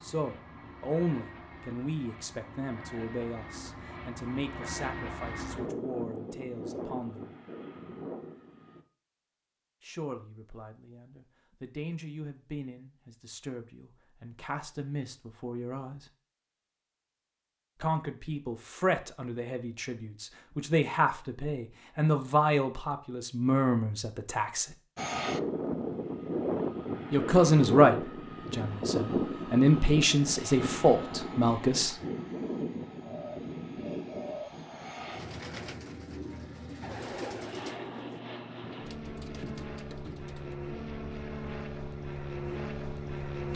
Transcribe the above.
So only can we expect them to obey us and to make the sacrifices which war entails upon them. Surely, replied Leander, the danger you have been in has disturbed you and cast a mist before your eyes. Conquered people fret under the heavy tributes which they have to pay, and the vile populace murmurs at the taxing. Your cousin is right, the general said, and impatience is a fault, Malchus.